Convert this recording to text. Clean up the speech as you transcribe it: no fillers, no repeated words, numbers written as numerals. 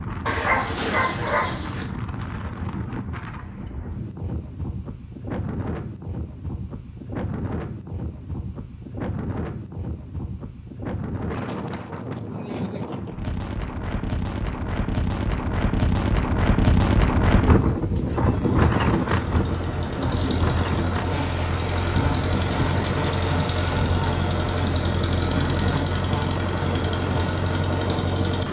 (no speech)